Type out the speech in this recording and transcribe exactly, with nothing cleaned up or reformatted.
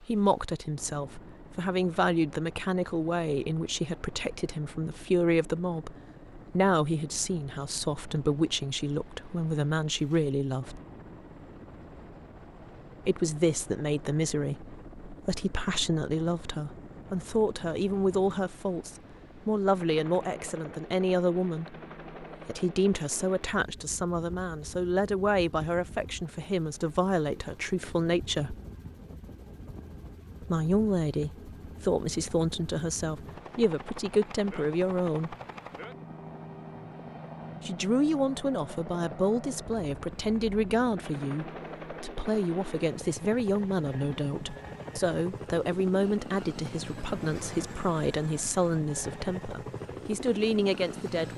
He mocked at himself for having valued the mechanical way in which she had protected him from the fury of the mob. Now he had seen how soft and bewitching she looked when with a man she really loved. It was this that made the misery, that he passionately loved her, and thought her, even with all her faults, more lovely and more excellent than any other woman. Yet he deemed her so attached to some other man, so led away by her affection for him as to violate her truthful nature. "My young lady," thought Missus Thornton to herself, "you've a pretty good temper of your own." She drew you on to an offer by a bold display of pretended regard for you, to play you off against this very young man, I've no doubt. So, though every moment added to his repugnance, his pride, and his sullenness of temper, he stood leaning against the dead